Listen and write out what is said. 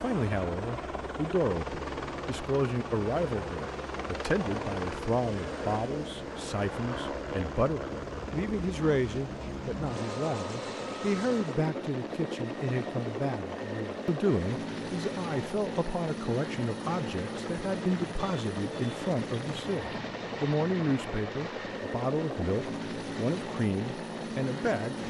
Finally, however, a door opened, disclosing arrival boy, attended by a throng of bottles, siphons, and butter. Leaving his razor, but not his ladder, he hurried back to the kitchen it had come back. So doing, his eye fell upon a collection of objects that had been deposited in front of the store. The morning newspaper, a bottle of milk, one of cream, and a bag